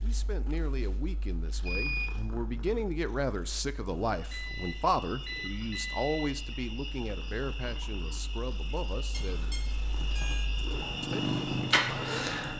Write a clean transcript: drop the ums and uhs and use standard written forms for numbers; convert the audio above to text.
We spent nearly a week in this way, and were beginning to get rather sick of the life when Father, who used always to be looking at a bare patch in the scrub above us, said, "Teddy, are you tired?"